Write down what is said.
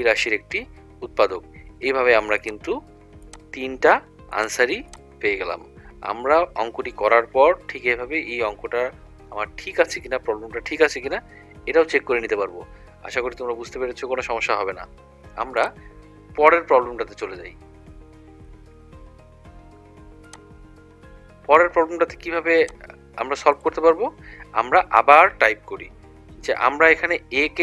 রাশির একটি উৎপাদক। এইভাবে আমরা কিন্তু 3টা আনসারই পেয়ে গেলাম। আমরা অঙ্কটি করার পর ঠিক এভাবে এই অঙ্কটা আমার ঠিক আছে কিনা, প্রবলেমটা ঠিক আছে কিনা এটাও চেক করে নিতে পারবো। আশা করি তোমরা বুঝতে পেরেছো, কোনো সমস্যা হবে না। আমরা পরের প্রবলেমটাতে চলে যাই। পরের প্রবলেমটাতে কিভাবে আমরা সলভ করতে পারবো, আমরা আবার টাইপ করি যে আমরা এখানে a কে